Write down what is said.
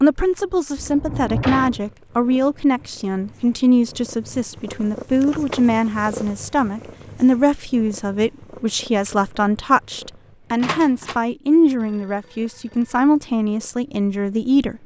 On the principles of sympathetic magic, a real connexion continues to subsist between the food which a man has in his stomach and the refuse of it which he has left untouched, and hence by injuring the refuse you can simultaneously injure the eater.